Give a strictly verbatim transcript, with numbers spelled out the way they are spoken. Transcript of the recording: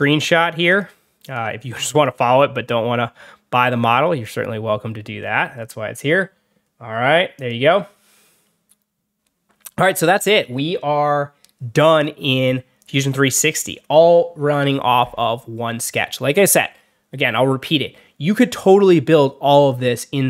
screenshot here. Uh, if you just want to follow it but don't want to buy the model, you're certainly welcome to do that. That's why it's here. All right, there you go. All right, so that's it. We are done in Fusion three sixty, all running off of one sketch. Like I said, again, I'll repeat it. You could totally build all of this in